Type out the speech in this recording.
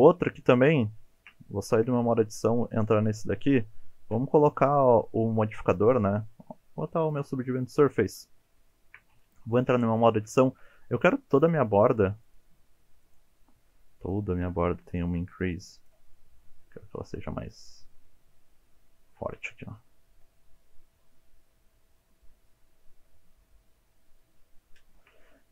Outra aqui também, vou sair do memória adição, entrar nesse daqui. Vamos colocar o modificador, né? Vou botar o meu Subdivision Surface. Vou entrar no memória adição. Eu quero toda a minha borda. Toda a minha borda tem uma increase. Quero que ela seja mais forte aqui, ó.